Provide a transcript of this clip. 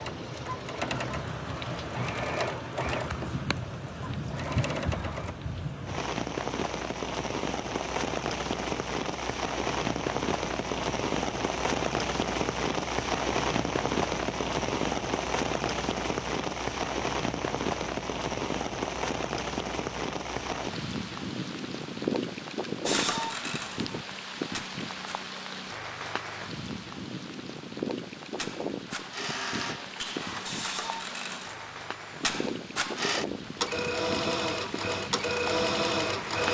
(no speech)